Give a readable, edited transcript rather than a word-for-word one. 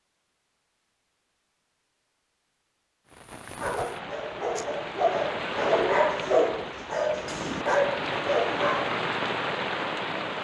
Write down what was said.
(no speech)